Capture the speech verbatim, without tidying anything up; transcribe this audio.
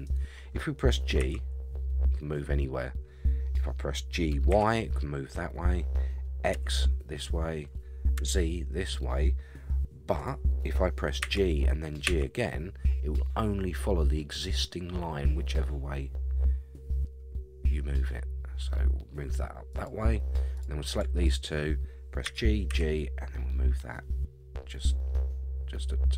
If we press G, you can move anywhere. If I press G, Y, it can move that way, X this way, Z this way. But if I press G and then G again, it will only follow the existing line whichever way you move it. So we'll move that up that way, and then we'll select these two, press G, G, and then we'll move that just just at